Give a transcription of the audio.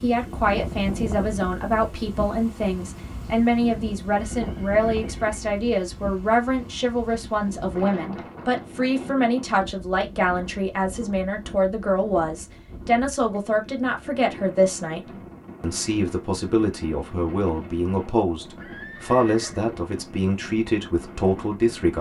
He had quiet fancies of his own about people and things, and many of these reticent, rarely expressed ideas were reverent, chivalrous ones of women. But free from any touch of light gallantry as his manner toward the girl was, Dennis Oglethorpe did not forget her this night. Conceive the possibility of her will being opposed, far less that of its being treated with total disregard.